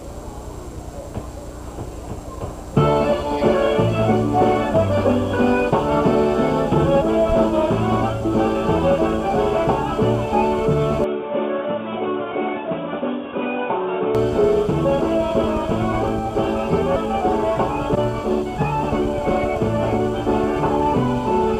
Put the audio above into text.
(no speech)